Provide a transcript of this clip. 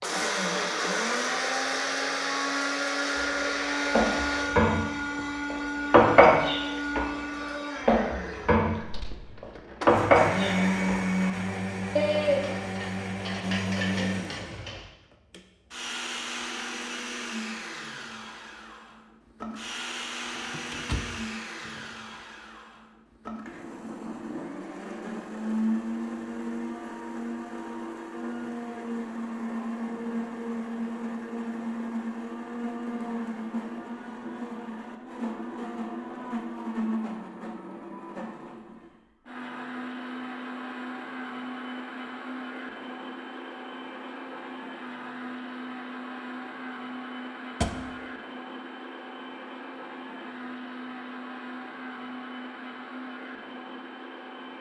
(no speech)